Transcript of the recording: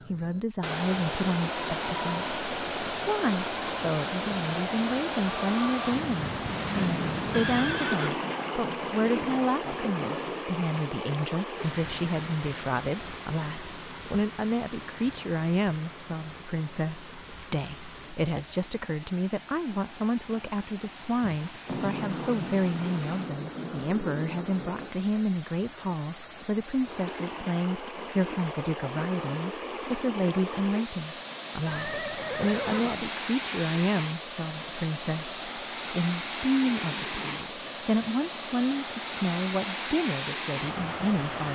He rubbed his eyes and put on his spectacles. "Why, those are the ladies-in-waiting playing their games. I must go down to them. But where does my laugh come in?" demanded the angel, as if she had been defrauded. "Alas, what an unhappy creature I am!" sobbed the Princess. "Stay, it has just occurred to me that I want someone to look after the swine, for I have so very many of them." The Emperor had them brought to him in the great hall, where the Princess was playing "Here Comes the Duke a Riding" with her ladies-in-waiting. "Alas, what an unhappy creature I am!" sobbed the Princess. In the steam of the pot, then at once one could smell what dinner was ready in any fire.